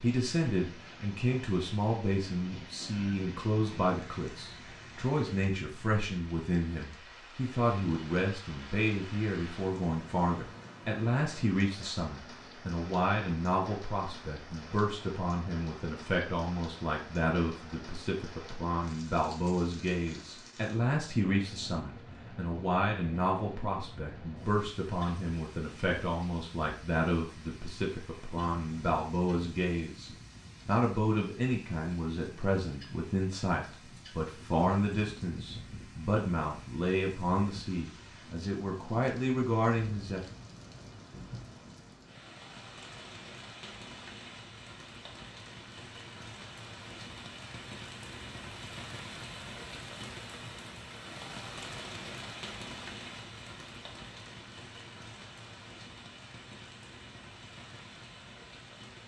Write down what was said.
He descended and came to a small basin of sea enclosed by the cliffs. Troy's nature freshened within him. He thought he would rest and bathe here before going farther. At last he reached the summit, and a wide and novel prospect burst upon him with an effect almost like that of the Pacific upon Balboa's gaze. At last he reached the summit, and a wide and novel prospect burst upon him with an effect almost like that of the Pacific upon Balboa's gaze. Not a boat of any kind was at present within sight, but far in the distance, Budmouth lay upon the sea, as it were quietly regarding his effort.